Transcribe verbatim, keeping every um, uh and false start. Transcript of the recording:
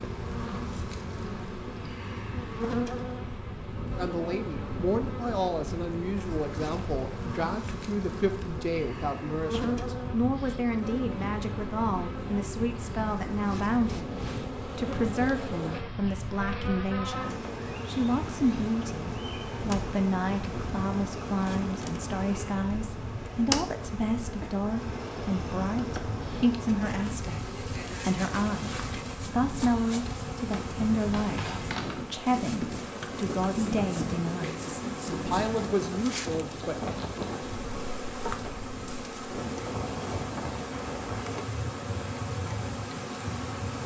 And the lady, mourned by all as an unusual example, dragged through the fifth day without nourishment. Nor was there indeed magic withal in the sweet spell that now bound him, to preserve him from this black invasion. She walks in beauty, like the night of cloudless climes and starry skies, and all that's best of dark and bright hints in her aspect, and her eyes, thus mellowed to that tender light which heaven to gaudy day denies. Pilot was neutral, but